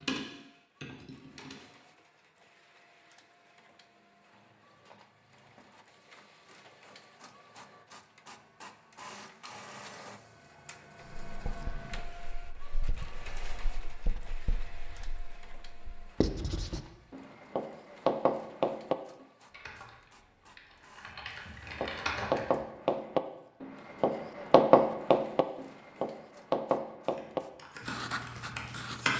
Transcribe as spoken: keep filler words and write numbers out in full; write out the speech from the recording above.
(no speech)